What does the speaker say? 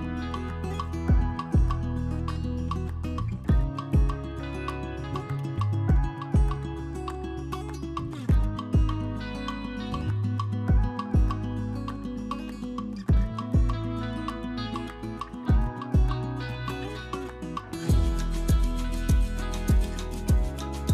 (no speech)